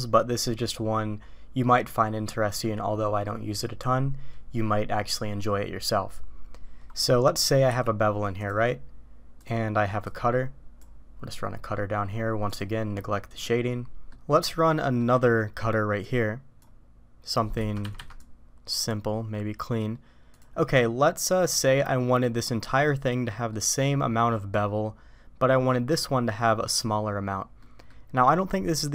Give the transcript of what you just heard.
but this is just one you might find interesting, and although I don't use it a ton, you might actually enjoy it yourself. So let's say I have a bevel in here, right? And I have a cutter. I'll just run a cutter down here. Once again, neglect the shading. Let's run another cutter right here. Something simple, maybe clean. Okay, let's say I wanted this entire thing to have the same amount of bevel, but I wanted this one to have a smaller amount. Now, I don't think this is